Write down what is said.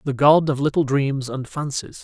the god of little dreams and fancies.